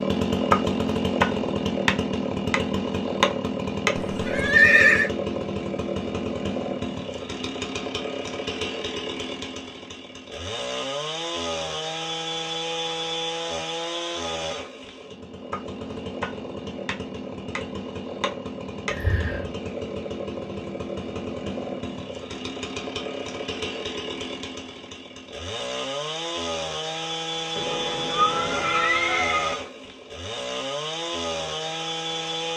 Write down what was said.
(no speech)